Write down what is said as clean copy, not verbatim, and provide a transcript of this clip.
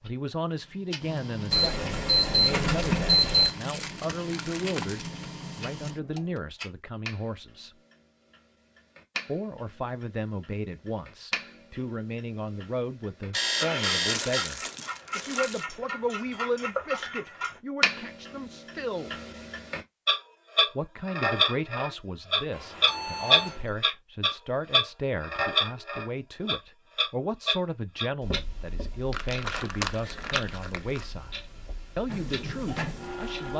But he was on his feet again in a second, and made another dash, now utterly bewildered, right under the nearest of the coming horses. 4 or 5 of them obeyed at once, 2 remaining on the road with the formidable beggar. If you had the pluck of a weevil in a biscuit, you would catch them still. What kind of a great house was this, that all the parish should start and stare to be asked the way to it? Or what sort of a gentleman that his ill fame should be thus current on the wayside? Tell you the truth, I should